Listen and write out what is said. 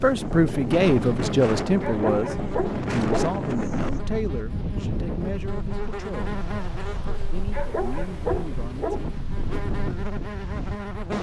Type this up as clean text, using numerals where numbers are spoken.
First proof he gave of his jealous temper was in resolving that no tailor should take measure of his patrol for any garments.